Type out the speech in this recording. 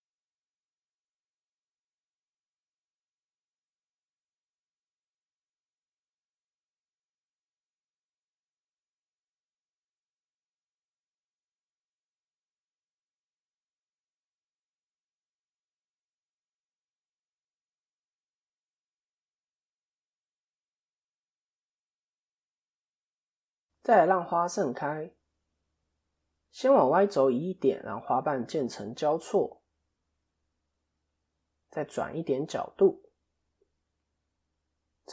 再来让花盛开，先往 Y 轴移一点，让花瓣渐层交错，再转一点角度，